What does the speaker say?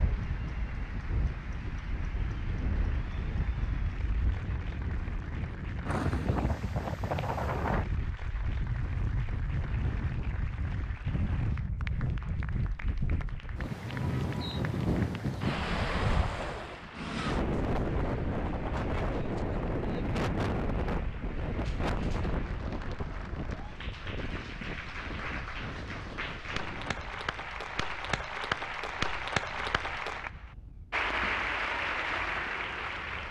(no speech)